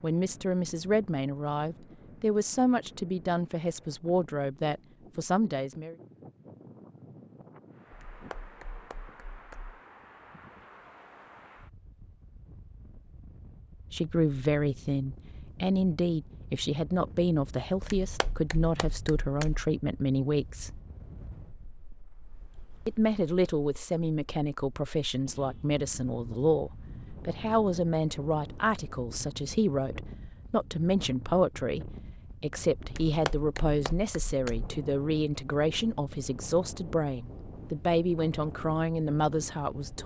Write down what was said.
When Mr. and Mrs. Redmayne arrived, there was so much to be done for Hesper's wardrobe that, for some days, Mary... She grew very thin, and indeed, if she had not been of the healthiest, could not have stood her own treatment many weeks. It mattered little with semi-mechanical professions like medicine or the law, but how was a man to write articles such as he wrote, not to mention poetry, except he had the repose necessary to the reintegration of his exhausted brain? The baby went on crying and the mother's heart was torn.